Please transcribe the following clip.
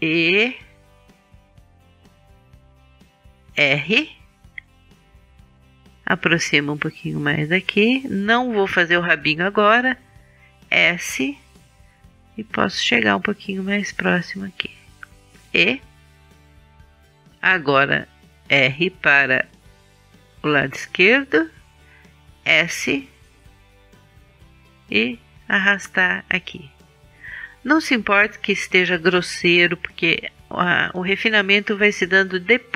E, R. Aproxima um pouquinho mais aqui. Não vou fazer o rabinho agora. S. E posso chegar um pouquinho mais próximo aqui. E. Agora R para o lado esquerdo. S. E arrastar aqui. Não se importa que esteja grosseiro, porque o refinamento vai se dando depois.